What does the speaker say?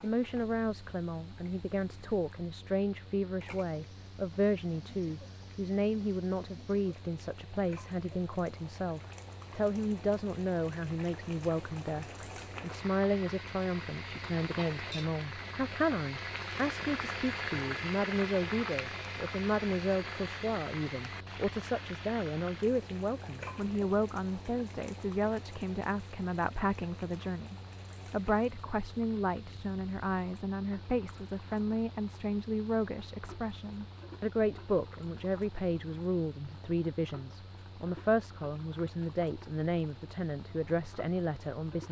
Emotion aroused Clement, and he began to talk, in a strange, feverish way, of Virginie too, whose name he would not have breathed in such a place had he been quite himself. Tell him he does not know how he makes me welcome death. And smiling as if triumphant, she turned again to Clement. How can I? Ask me to speak for you to Mademoiselle Didot, or to Mademoiselle Cauchois even, or to such as they, and I'll do it and welcome. When he awoke on Thursday, Savélich came to ask him about packing for the journey. A bright, questioning light shone in her eyes, and on her face was a friendly and strangely roguish expression. A great book in which every page was ruled into 3 divisions. On the first column was written the date and the name of the tenant who addressed any letter on business.